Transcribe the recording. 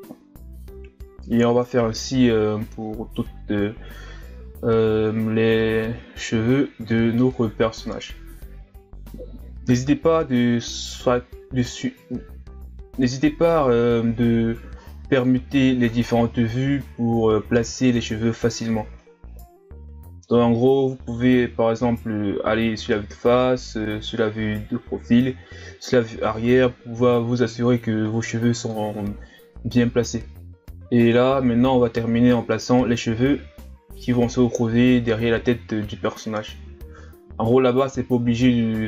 Et on va faire aussi pour toutes les cheveux de notre personnage. N'hésitez pas de permuter les différentes vues pour placer les cheveux facilement. Donc en gros, vous pouvez par exemple aller sur la vue de face, sur la vue de profil, sur la vue arrière pour pouvoir vous assurer que vos cheveux sont bien placés. Et là, maintenant, on va terminer en plaçant les cheveux qui vont se retrouver derrière la tête du personnage. En gros, là-bas, c'est pas obligé